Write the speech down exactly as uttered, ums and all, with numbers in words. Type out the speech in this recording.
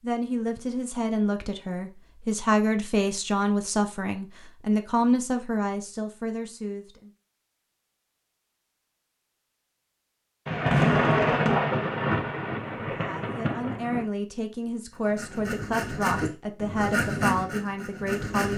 Then he lifted his head and looked at her, his haggard face drawn with suffering, and the calmness of her eyes still further soothed. Then unerringly taking his course toward the cleft rock at the head of the fall behind the great holly